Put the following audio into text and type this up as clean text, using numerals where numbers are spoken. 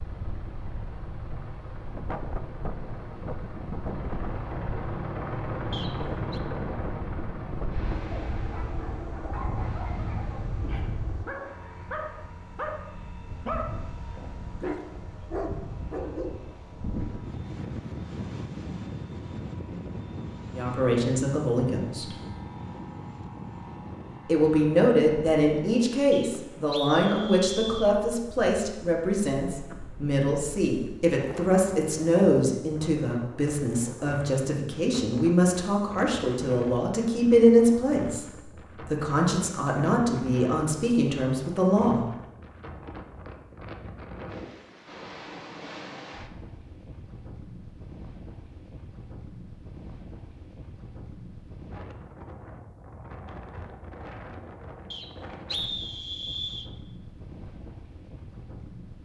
Operations of the Holy Ghost. It will be noted that in each case, the line on which the clef is placed represents middle C. If it thrusts its nose into the business of justification, we must talk harshly to the law to keep it in its place. The conscience ought not to be on speaking terms with the law.